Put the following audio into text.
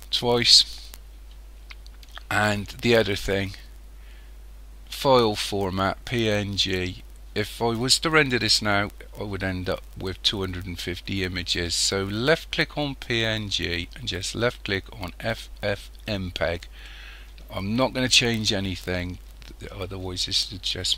twice. And the other thing, file format PNG. If I was to render this now, I would end up with 250 images. So left click on PNG and just left click on FFmpeg. I'm not going to change anything, otherwise this is just